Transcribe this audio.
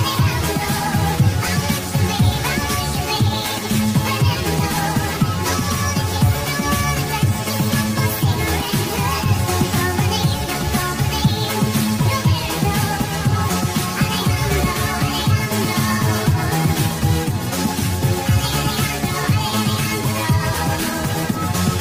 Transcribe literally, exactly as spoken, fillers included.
(no speech)